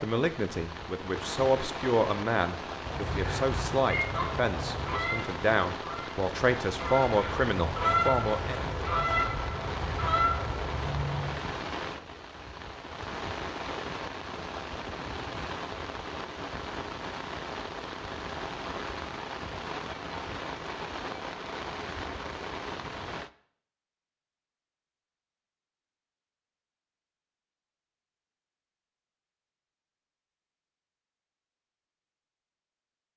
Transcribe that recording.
The malignity with which so obscure a man, with of so slight defence, was hunted down, while traitors far more criminal and far more